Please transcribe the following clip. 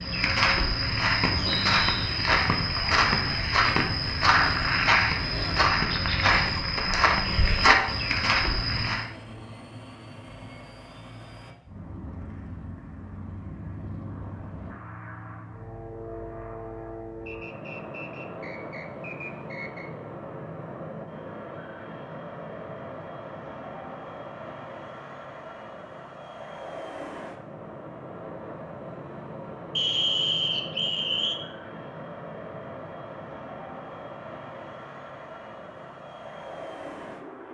(no speech)